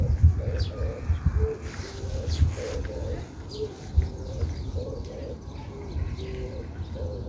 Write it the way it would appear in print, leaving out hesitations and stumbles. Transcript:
(no speech)